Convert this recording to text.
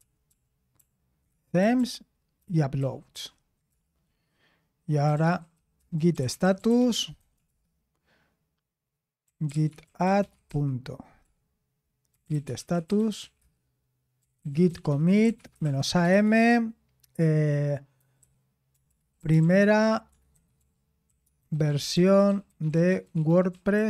Themes y uploads. Y ahora git status, git add punto, git status, git commit -am, primera versión de WordPress